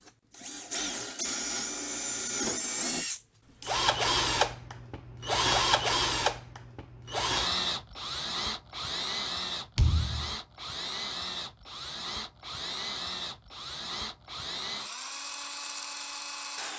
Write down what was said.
(no speech)